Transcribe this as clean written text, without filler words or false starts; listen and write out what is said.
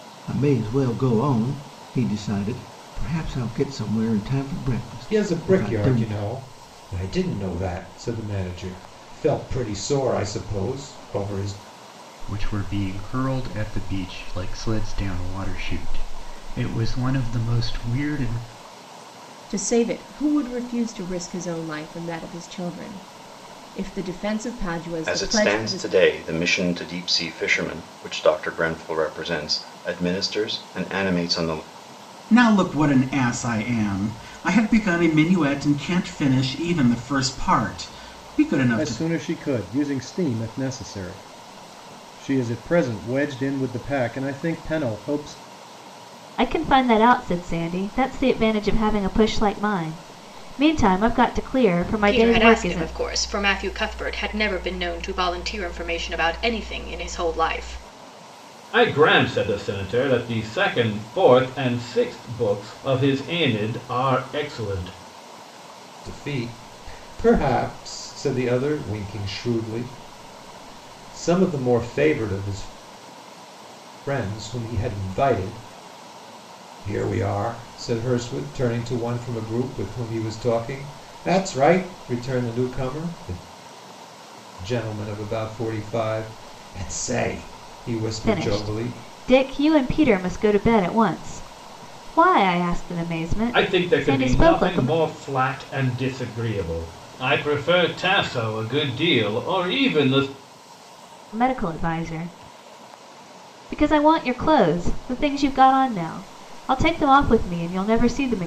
"I may as well go on," he decided. "Perhaps I'll get somewhere in time for breakfast." "He has a brickyard, you know." "I didn't know that," said the manager. "Felt pretty sore, I suppose, over his..." which were being hurled at the beach like sleds down a water chute. It was one of the most weird and... To save it, who would refuse to risk his own life and that of his children? If the defense of Padua is... As it stands today, the mission to deep-sea fishermen, which Dr. Grenfell represents, administers and animates on the... Now look what an ass I am. I have begun a minuet and can't finish even the first part. Be good enough as soon as she could, using steam if necessary. She is at present wedged in with the pack, and I think Pennell hopes... I can find that out, said Sandy. That's the advantage of having a push like mine. Meantime, I've got to clear, for my day's work isn't... of course, for Matthew Cuthbert had never been known to volunteer information about anything in his whole life. "I grant," said the senator, "that the 2nd, 4th, and 6th books of his Aeneid are excellent." "Defeat? Perhaps," said the other, winking shrewdly. Some of the more favored of his friends whom he had invited... "Here we are," said Hersewood, turning to one from a group with whom he was talking. "That's right," returned the newcomer, a gentleman of about 45. "And say," he whispered jovially. "Dick, you and Peter must go to bed at once." "Why?" I asked in amazement. "I think there can be nothing more flat and disagreeable. I prefer Tasso a good deal, or even the... medical advisor. Because I want your clothes, the things you've got on now. I'll take them off with me and you'll never see them again.